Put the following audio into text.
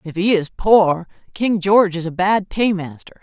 If he is poor, King George is a bad paymaster.